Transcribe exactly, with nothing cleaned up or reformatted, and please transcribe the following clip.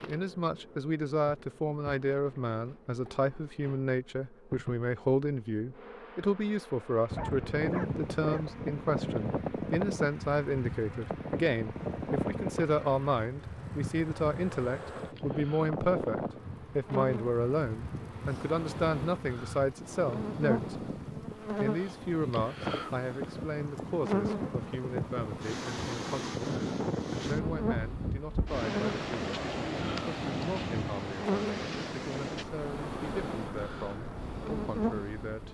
Inasmuch as we desire to form an idea of man as a type of human nature which we may hold in view, it will be useful for us to retain the terms in question in the sense I have indicated. Again, if we consider our mind, we see that our intellect would be more imperfect if mind were alone, and could understand nothing besides itself. Note, in these few remarks I have explained the causes of human infirmity and inconstancy, and shown why men do not abide by the truth, because it is not in harmony with our nature, it will necessarily be different therefrom, or contrary thereto.